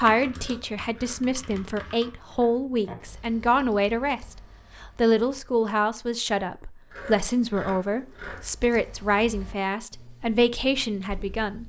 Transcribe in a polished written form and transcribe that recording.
tired teacher had dismissed them for 8 whole weeks and gone away to rest. The little schoolhouse was shut up. Lessons were over, spirits rising fast, and vacation had begun.